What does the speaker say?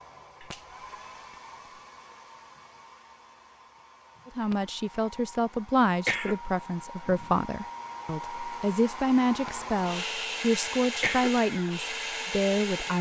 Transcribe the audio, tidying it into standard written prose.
How much she felt herself obliged for the preference of her father. As if by magic spell, here scorched by lightnings, there with